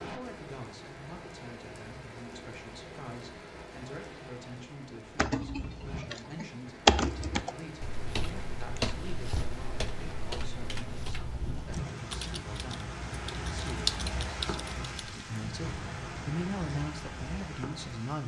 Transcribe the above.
Like a dancer, mark the time to them with an expression of surprise and direct your attention to the figures which are mentioned to complete. Perhaps leave it for a while, also narrative. You may now announce that the evidence is none.